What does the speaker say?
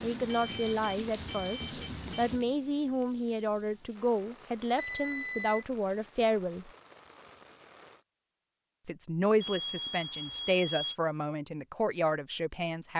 He could not realize at first that Maisie, whom he had ordered to go, had left him without a word of farewell. Its noiseless suspension stays us for a moment in the courtyard of Chopin's house.